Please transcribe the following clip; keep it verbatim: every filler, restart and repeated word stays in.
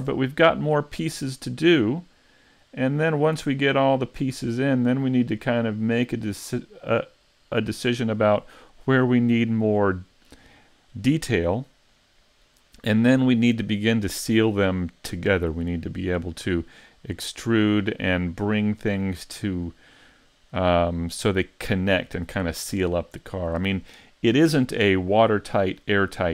but we've got more pieces to do. And then once we get all the pieces in, then we need to kind of make a, deci a, a decision about where we need more detail. And then we need to begin to seal them together. We need to be able to extrude and bring things to um, so they connect and kind of seal up the car. I mean, it isn't a watertight, airtight